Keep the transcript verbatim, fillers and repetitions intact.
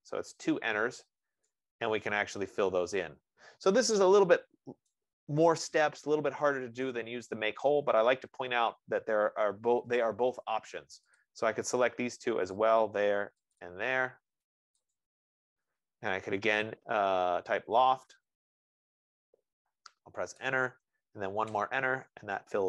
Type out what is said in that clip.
So it's two enters, and we can actually fill those in. So this is a little bit more steps, a little bit harder to do than use the make whole, but I like to point out that there are both, they are both options. So I could select these two as well, there and there. And I could again uh, type loft. I'll press enter, and then one more enter, and that fills